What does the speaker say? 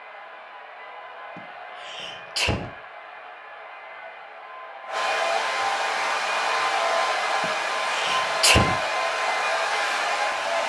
(no speech)